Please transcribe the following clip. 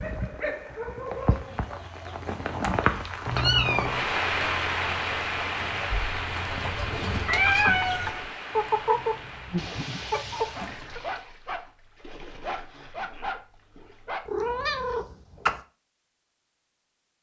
(no speech)